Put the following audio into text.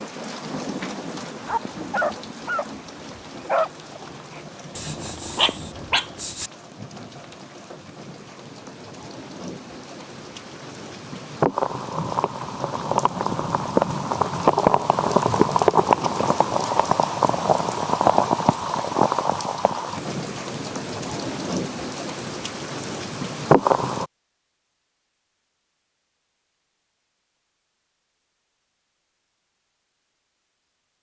(no speech)